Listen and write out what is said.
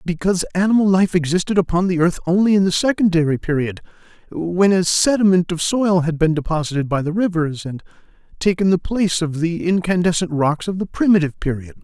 because animal life existed upon the earth only in the secondary period, when a sediment of soil had been deposited by the rivers and taken the place of the incandescent rocks of the primitive period.